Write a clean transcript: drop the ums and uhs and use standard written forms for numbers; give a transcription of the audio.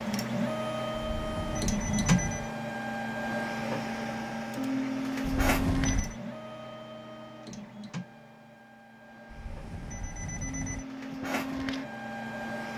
(no speech)